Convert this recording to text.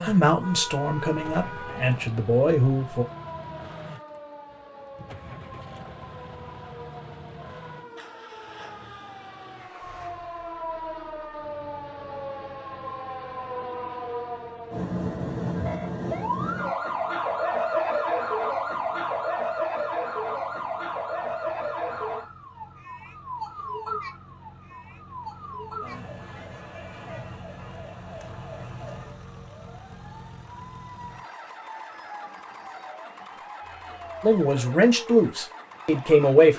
"A mountain storm coming up," answered the boy, who was wrenched loose. It came away